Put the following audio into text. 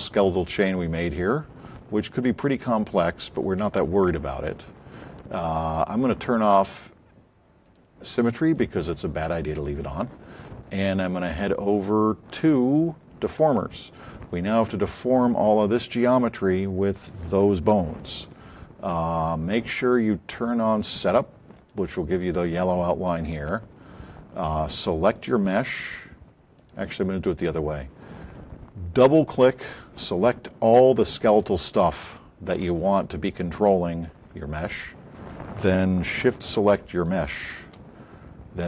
skeletal chain we made here, which could be pretty complex, but we're not that worried about it. I'm going to turn off symmetry because it's a bad idea to leave it on. And I'm going to head over to deformers. We now have to deform all of this geometry with those bones. Make sure you turn on setup, which will give you the yellow outline here. Select your mesh. Actually, I'm going to do it the other way. Double click, select all the skeletal stuff that you want to be controlling your mesh. Then shift select your mesh.